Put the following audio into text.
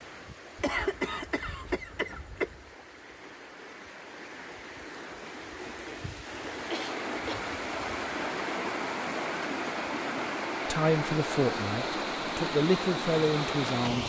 Time for the fortnight took the little fellow into his arms